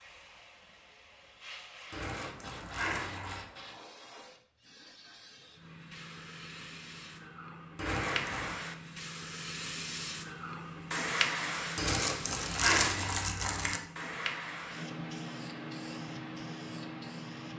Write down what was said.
(no speech)